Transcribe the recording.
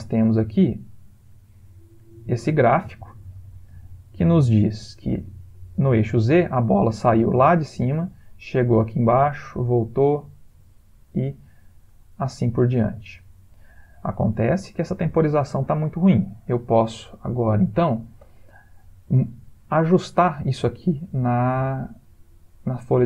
temos aqui esse gráfico que nos diz que no eixo Z a bola saiu lá de cima, chegou aqui embaixo, voltou e assim por diante. Acontece que essa temporização está muito ruim. Eu posso agora, então, ajustar isso aqui na folha